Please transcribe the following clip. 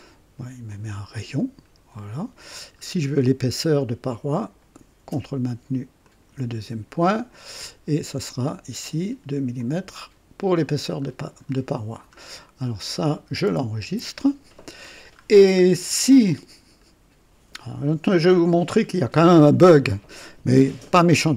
Il me met un rayon. Voilà. Si je veux l'épaisseur de paroi, contrôle maintenu, le deuxième point, et ça sera ici 2 mm pour l'épaisseur de paroi. Alors ça, je l'enregistre. Et si... Alors, je vais vous montrer qu'il y a quand même un bug, mais pas méchant.